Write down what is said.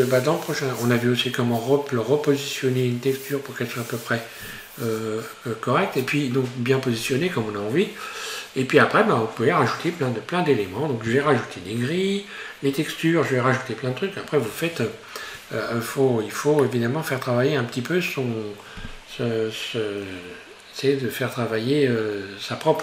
Dans le prochain, on a vu aussi comment repositionner une texture pour qu'elle soit à peu près correcte, et puis donc bien positionnée comme on a envie. Et puis après, vous pouvez rajouter plein d'éléments. Donc je vais rajouter des grilles, les textures, je vais rajouter plein de trucs. Après vous faites, il faut évidemment faire travailler un petit peu essayer de faire travailler sa propre